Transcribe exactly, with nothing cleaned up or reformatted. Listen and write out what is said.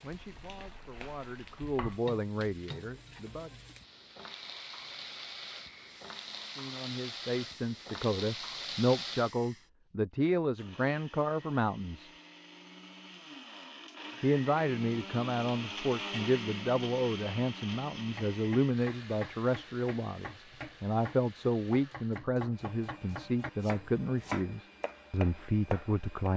When she paused for water to cool the boiling radiator, the bug seen on his face since Dakota. Milt chuckled. The teal is a grand car for mountains. He invited me to come out on the porch and give the double O to handsome mountains as illuminated by terrestrial bodies, and I felt so weak in the presence of his conceit that I couldn't refuse. And feet that were to climb